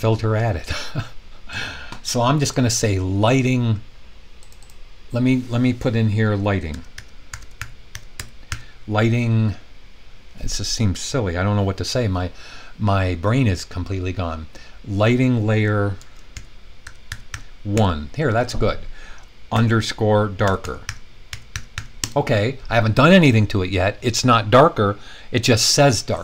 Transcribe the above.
filter added. So I'm just going to say lighting. Let me put in here lighting. Lighting. It just seems silly. I don't know what to say. My brain is completely gone. Lighting layer 1. Here, that's good. Underscore darker. Okay, I haven't done anything to it yet. It's not darker. It just says dark.